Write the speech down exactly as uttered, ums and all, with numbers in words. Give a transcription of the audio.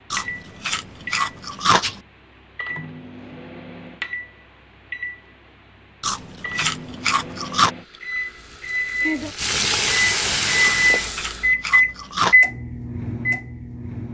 (no speech)